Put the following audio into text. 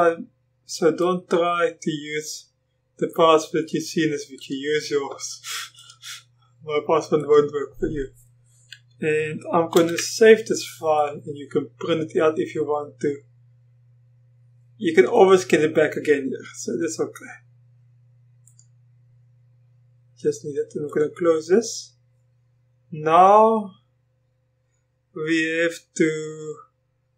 So don't try to use the password you've seen as if you use yours. My password won't work for you. And I'm going to save this file, and you can print it out if you want to. You can always get it back again here, so that's okay. Just need it. I'm going to close this. Now we have to